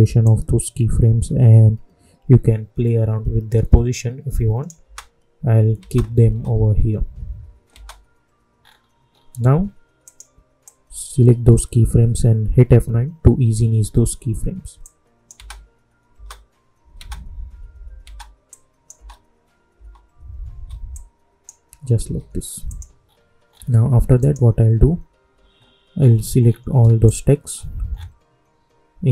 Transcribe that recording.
of those keyframes, and you can play around with their position if you want. I'll keep them over here. Now select those keyframes and hit F9 to ease in those keyframes. Just like this. Now after that, what I'll do, I'll select all those texts